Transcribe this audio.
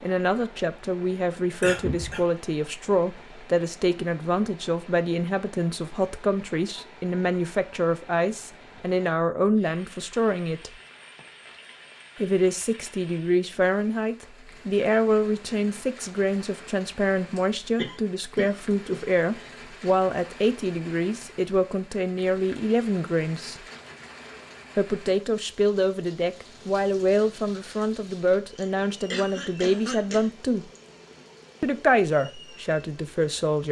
In another chapter we have referred to this quality of straw that is taken advantage of by the inhabitants of hot countries in the manufacture of ice and in our own land for storing it. If it is 60 degrees Fahrenheit, the air will retain 6 grains of transparent moisture to the square foot of air, while at 80 degrees it will contain nearly 11 grains. A potato spilled over the deck while a wail from the front of the boat announced that one of the babies had bumped too. "To the Kaiser!" shouted the first soldier.